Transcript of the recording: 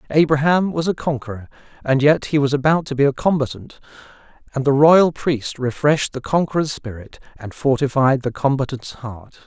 Abraham was a conqueror, and yet he was about to be a combatant, and the royal priest refreshed the conqueror's spirit and fortified the combatant's heart.